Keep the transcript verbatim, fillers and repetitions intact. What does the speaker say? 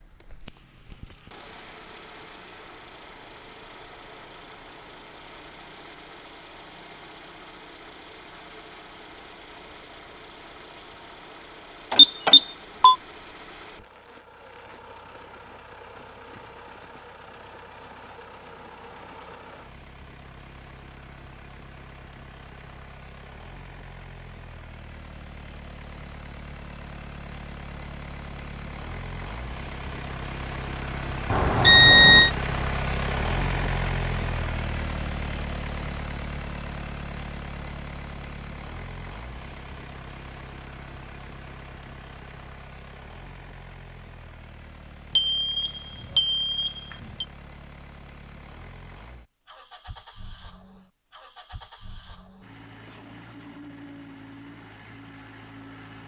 (no speech)